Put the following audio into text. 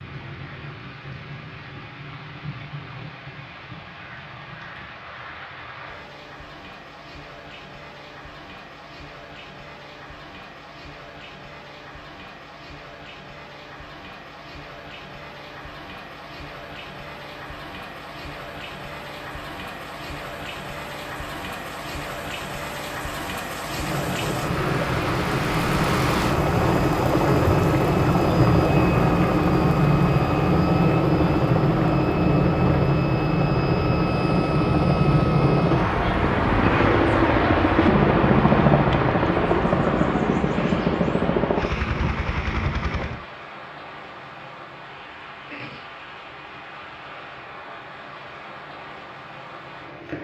(no speech)